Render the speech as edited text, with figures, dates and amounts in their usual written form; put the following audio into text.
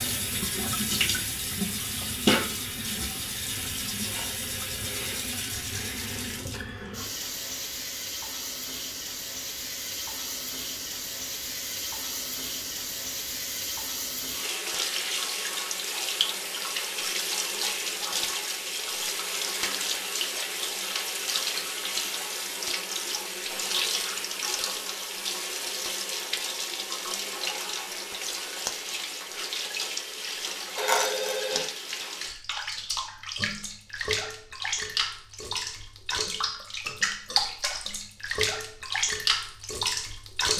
(no speech)